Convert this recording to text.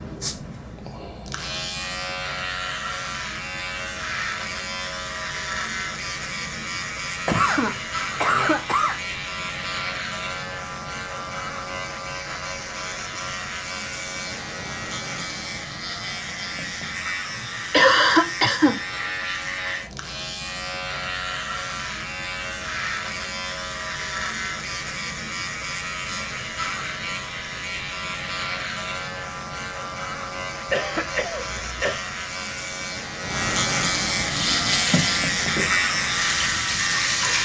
(no speech)